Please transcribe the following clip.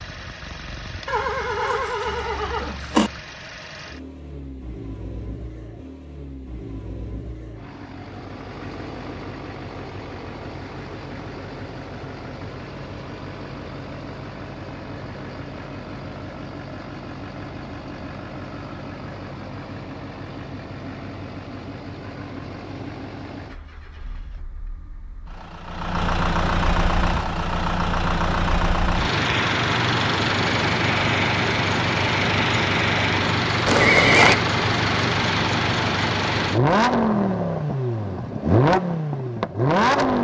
(no speech)